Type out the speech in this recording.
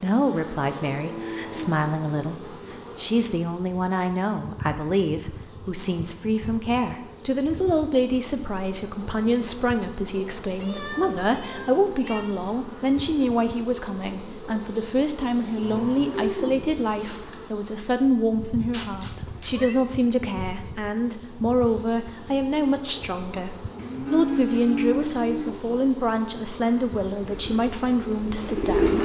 "No," replied Mary, smiling a little. "She's the only one I know, I believe, who seems free from care." To the little old lady's surprise, her companion sprang up as he exclaimed, "Mother, I won't be gone long." Then she knew why he was coming, and for the first time in her lonely, isolated life, there was a sudden warmth in her heart. She does not seem to care, and, moreover, I am now much stronger. Lord Vivian drew aside the fallen branch of a slender willow that she might find room to sit down.